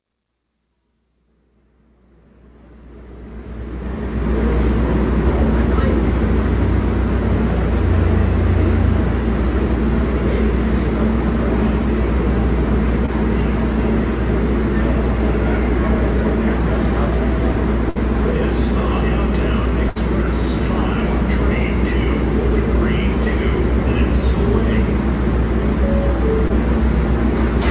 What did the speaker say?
(no speech)